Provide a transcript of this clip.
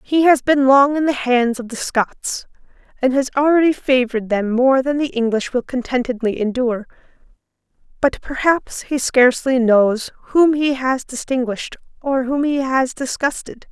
He has been long in the hands of the Scots, and has already favoured them more than the English will contentedly endure. But perhaps he scarcely knows whom he has distinguished or whom he has disgusted.